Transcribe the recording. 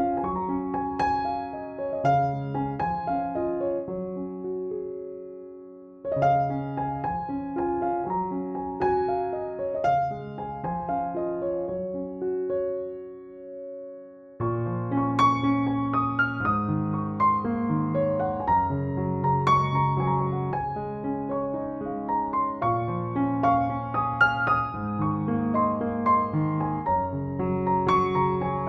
(no speech)